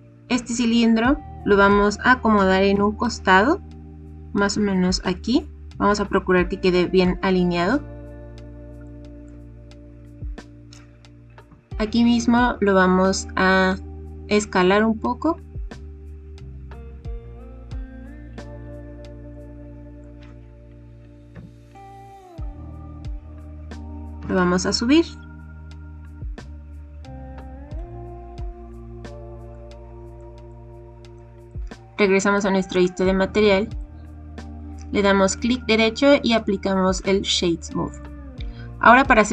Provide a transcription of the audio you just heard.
Este cilindro lo vamos a acomodar en un costado, más o menos aquí. Vamos a procurar que quede bien alineado. Aquí mismo lo vamos a escalar un poco. Lo vamos a subir. Regresamos a nuestra lista de material. Le damos clic derecho y aplicamos el Shades Move. Ahora para hacer